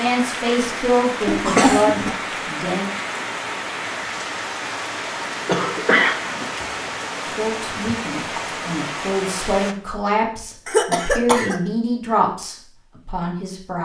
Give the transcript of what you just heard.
Man's face filled with the blood, then throat weakened, and the cold sweat of collapse appeared in beady drops upon his brow.